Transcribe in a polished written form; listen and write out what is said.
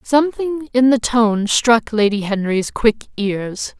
Something in the tone struck Lady Henry's quick ears.